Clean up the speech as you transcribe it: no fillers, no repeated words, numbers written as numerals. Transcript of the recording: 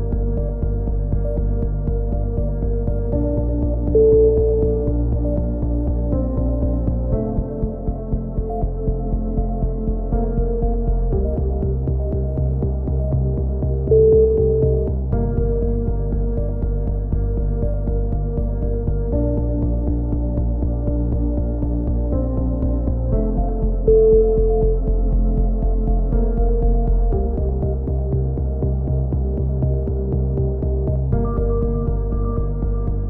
(no speech)